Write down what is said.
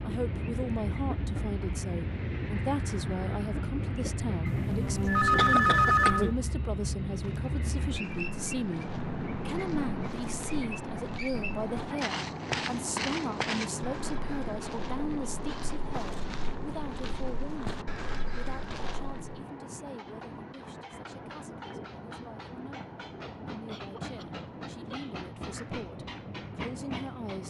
I hope with all my heart to find it so, and that is why I have come to this town and expect to linger until Mr. Brotherson has recovered sufficiently to see me. Can a man be seized, as it were, by the hair, and swung up on the slopes of paradise or down the steeps of hell, without a forewarning, without a chance even to say whether he wished such a cataclysm in his life or no? A nearby chair, she leaned on it for support, closing her eyes